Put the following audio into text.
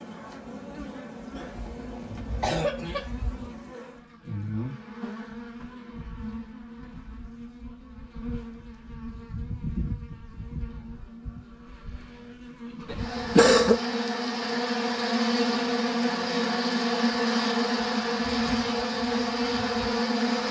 (no speech)